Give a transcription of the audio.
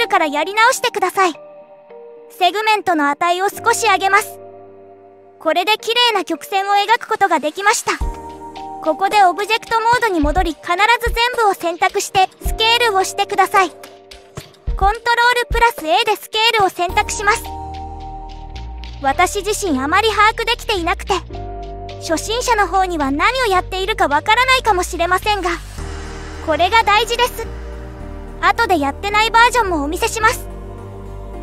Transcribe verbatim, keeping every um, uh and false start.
るからやり直してください。セグメントの値を少し上げます。これで綺麗な曲線を描くことができました。ここでオブジェクトモードに戻り、必ず全部を選択してスケールをしてください。コントロールプラス A でスケールを選択します。私自身あまり把握できていなくて、初心者の方には何をやっているかわからないかもしれませんが、これが大事です。後でやってないバージョンもお見せします。